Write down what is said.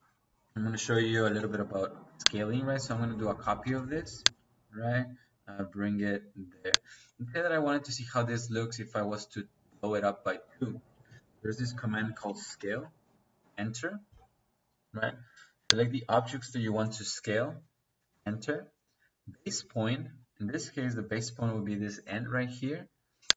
I'm going to show you a little bit about scaling, right? So I'm going to do a copy of this, right? Bring it there. Let's say that I wanted to see how this looks if I was to blow it up by 2. There's this command called scale. Enter, right? Select the objects that you want to scale. Enter. Base point. In this case, the base point will be this end right here.